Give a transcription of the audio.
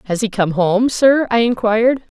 "Has he come home, sir?" I inquired.